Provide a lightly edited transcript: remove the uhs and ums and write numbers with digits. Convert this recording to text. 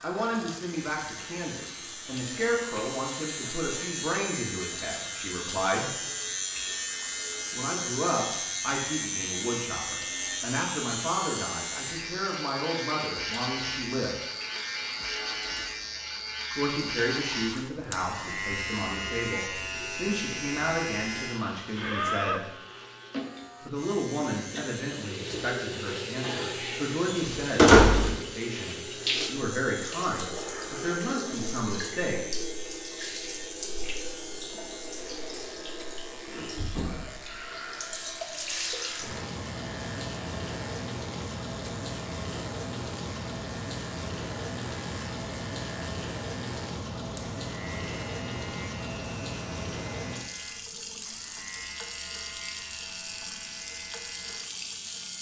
I want him to send me back to Kansas, and the Scarecrow wants him to put a few brains into his head, she replied. When I grew up, I too became a woodchopper, and after my father died, I took care of my old mother as long as she lived. Dorothy carried the shoes into the house and placed them on the table. Then she came out again to the Munchkins and said, for the little woman evidently expected her answer, so Dorothy said with hesitation, you are very kind, but there must be some mistake.